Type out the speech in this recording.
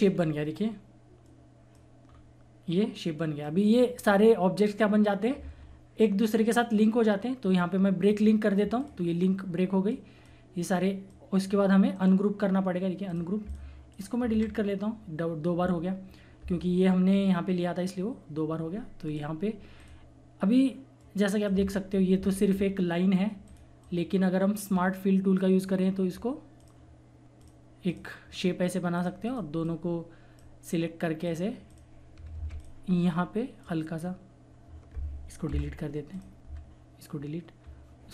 Shape बन गया, देखिए ये शेप बन गया। अभी ये सारे ऑब्जेक्ट्स क्या बन जाते हैं, एक दूसरे के साथ लिंक हो जाते हैं। तो यहाँ पे मैं ब्रेक लिंक कर देता हूँ, तो ये लिंक ब्रेक हो गई ये सारे। उसके बाद हमें अनग्रुप करना पड़ेगा, देखिए अनग्रुप, इसको मैं डिलीट कर लेता हूँ, 2 बार हो गया क्योंकि ये हमने यहाँ पे लिया था इसलिए वो 2 बार हो गया। तो यहाँ पे अभी जैसा कि आप देख सकते हो ये तो सिर्फ एक लाइन है, लेकिन अगर हम स्मार्ट फिल टूल का यूज़ करें तो इसको एक शेप ऐसे बना सकते हैं और दोनों को सिलेक्ट करके ऐसे यहाँ पे हल्का सा इसको डिलीट कर देते हैं, इसको डिलीट